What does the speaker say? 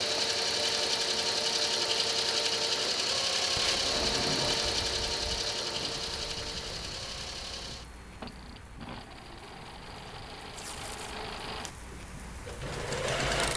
(no speech)